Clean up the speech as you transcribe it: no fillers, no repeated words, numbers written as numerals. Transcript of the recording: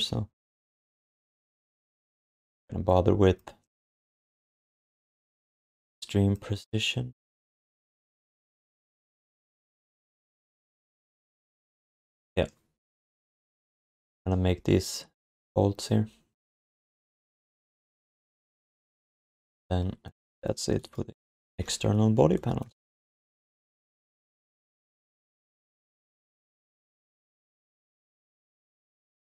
so I'm gonna bother with extreme precision. Yeah, I'm gonna make these bolts here. Then that's it for the external body panel.